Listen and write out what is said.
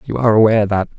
You are aware that